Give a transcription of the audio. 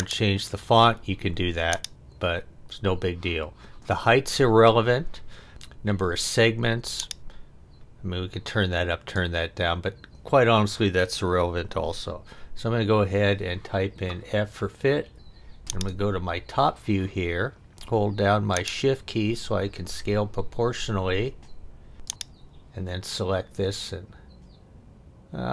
change the font, you can do that, but it's no big deal. The height's irrelevant. Number of segments, I mean, we can turn that up, turn that down, but quite honestly, that's irrelevant also. So I'm going to go ahead and type in F for fit. I'm going to go to my top view here, hold down my shift key so I can scale proportionally, and then select this, and